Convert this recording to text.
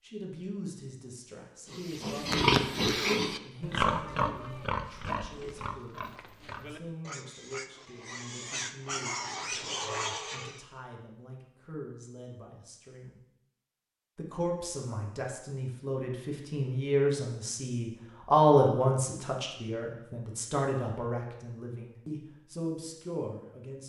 She had abused his distress. He was treacherous food, things which the rich do when they catch moose, and to tie them like curs led by a string. The corpse of my destiny floated 15 years on the sea. All at once it touched the earth, and it started up erect and living, so obscure against